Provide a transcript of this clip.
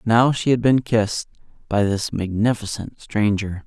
Now she had been kissed by this magnificent stranger.